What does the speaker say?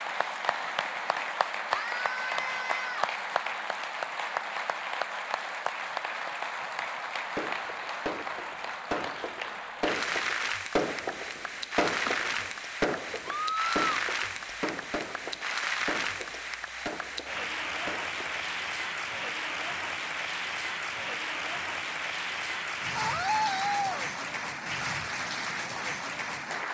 (no speech)